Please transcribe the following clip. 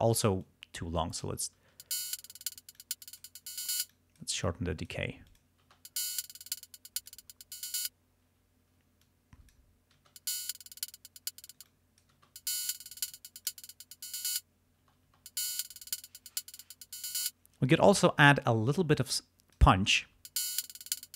also too long. So let's shorten the decay. We could also add a little bit of punch